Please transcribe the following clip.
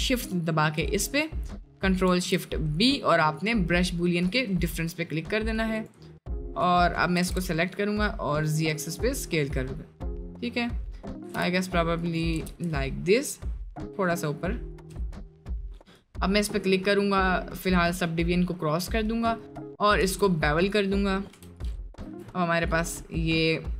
Shift दबा के इस पे, कंट्रोल शिफ्ट बी और आपने ब्रश बूलियन के डिफरेंस पे क्लिक कर देना है। और अब मैं इसको सेलेक्ट करूँगा और जी एक्सिस पे स्केल करूँगा। ठीक है, I guess probably like this, थोड़ा सा ऊपर। अब मैं इस पर क्लिक करूँगा, फ़िलहाल सब डिवीजन को क्रॉस कर दूँगा और इसको बेवल कर दूँगा। और हमारे पास ये